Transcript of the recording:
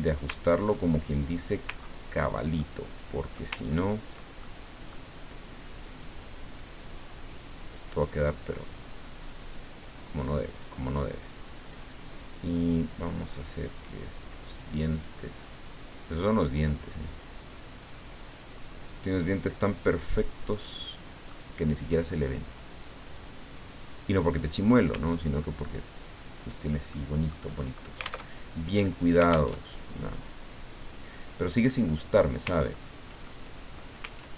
de ajustarlo como quien dice cabalito, porque si no esto va a quedar pero como no debe. Y vamos a hacer que estos dientes, esos son los dientes, tiene los dientes tan perfectos que ni siquiera se le ven, y no porque te chimuelo, ¿no? Sino que porque los tiene así bonitos, bien cuidados, ¿no? Pero sigue sin gustarme, ¿sabe?